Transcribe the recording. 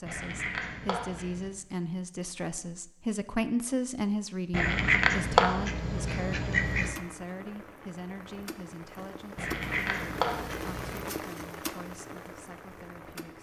his diseases and his distresses, his acquaintances and his reading, his talent, his character, his sincerity, his energy, his intelligence, and the choice of psychotherapeutics